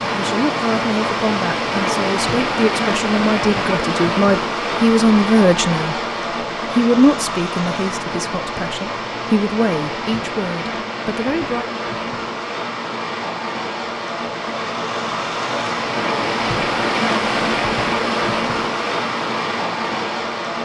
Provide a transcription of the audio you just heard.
I shall not carve him for combat, and so scrape the expression of my deep gratitude. He was on the verge now. He would not speak in the haste of his hot passion. He would weigh each word, but the very bright...